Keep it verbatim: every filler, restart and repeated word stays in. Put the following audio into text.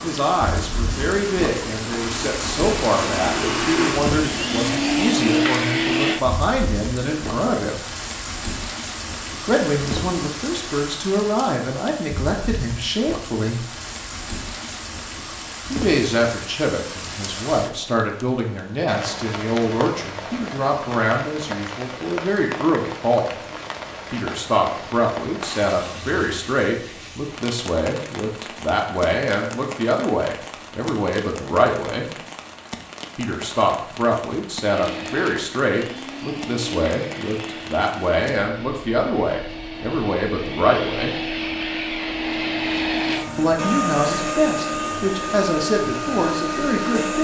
His eyes were very big and they set so far back that Peter wondered if it wasn't easier for him to look behind him than in front of him. Fredwing was one of the first birds to arrive, and I've neglected him shamefully. Two days after Chebec and his wife started building their nest in the old orchard, Peter dropped around as usual for a very early call. Peter stopped abruptly, sat up very straight, looked this way, looked that way, and looked the other way, every way but the right way. Peter stopped abruptly, sat up very straight, looked this way, looked that way, and looked the other way, every way but the right way. Like Newhouse's best, which, as I said before, is a very good thing.